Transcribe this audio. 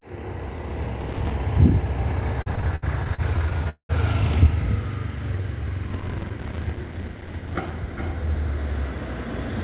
(no speech)